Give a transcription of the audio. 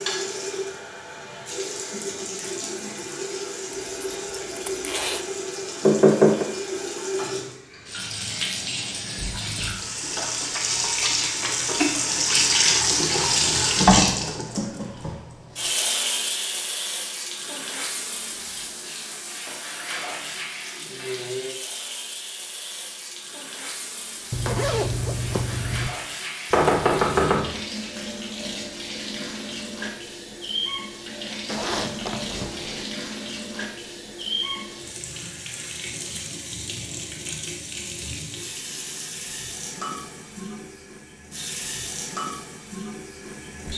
(no speech)